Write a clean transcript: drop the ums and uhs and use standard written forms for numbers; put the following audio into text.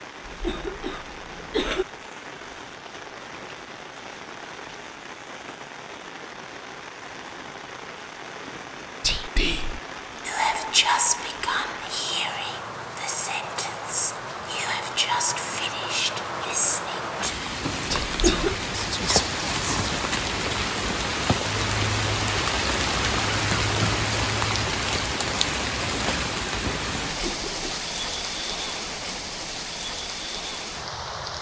TD. You have just begun hearing the sentence. You have just finished listening to